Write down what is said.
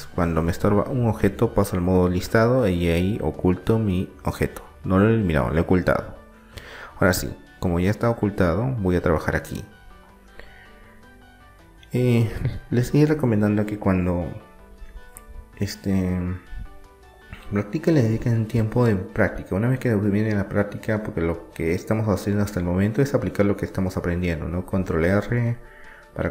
Cuando me estorba un objeto paso al modo listado y ahí oculto mi objeto. No lo he eliminado, lo he ocultado. Ahora sí, como ya está ocultado, voy a trabajar aquí. Les estoy recomendando que cuando practiquen, le dediquen tiempo de práctica. Una vez que viene la práctica, porque lo que estamos haciendo hasta el momento es aplicar lo que estamos aprendiendo, ¿no? Control R para